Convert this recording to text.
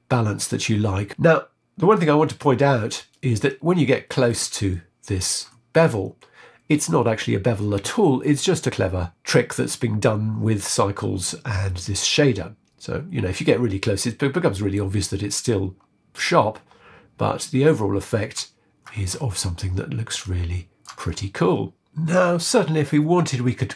balance that you like. Now, the one thing I want to point out is that when you get close to this bevel, it's not actually a bevel at all. It's just a clever trick that's been done with cycles and this shader. So, you know, if you get really close, it becomes really obvious that it's still sharp, but the overall effect is of something that looks really pretty cool. Now, certainly if we wanted, we could